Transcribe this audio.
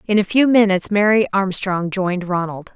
In a few minutes, Mary Armstrong joined Ronald.